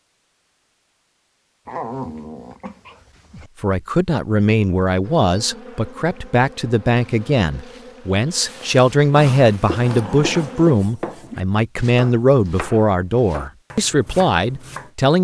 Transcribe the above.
For I could not remain where I was, but crept back to the bank again, whence, sheltering my head behind a bush of broom, I might command the road before our door. Grace replied, telling